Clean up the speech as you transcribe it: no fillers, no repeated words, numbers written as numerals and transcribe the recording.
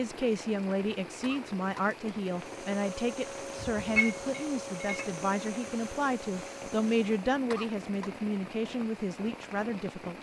In his case, young lady, exceeds my art to heal, and I take it Sir Henry Clinton is the best advisor he can apply to, though Major Dunwoody has made the communication with his leech rather difficult.